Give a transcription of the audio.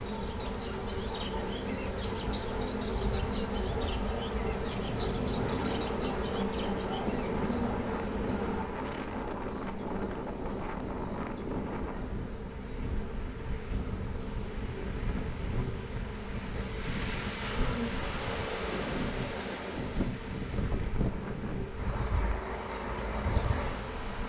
(no speech)